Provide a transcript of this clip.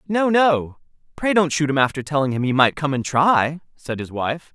"No, no. Pray don't shoot him after telling him he might come and try," said his wife.